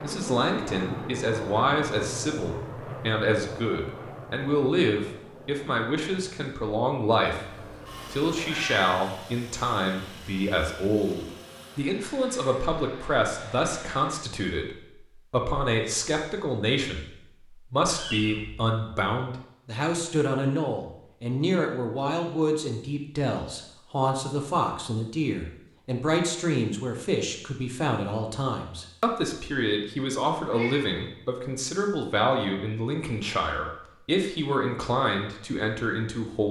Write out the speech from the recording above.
Mrs. Langton is as wise as Sybil, and as good, and will live, if my wishes can prolong life, till she shall, in time, be as old. The influence of a public press thus constituted, upon a skeptical nation, must be unbounded. The house stood on a knoll, and near it were wild woods and deep dells, haunts of the fox and the deer, and bright streams where fish could be found at all times. At this period he was offered a living of considerable value in Lincolnshire, if he were inclined to enter into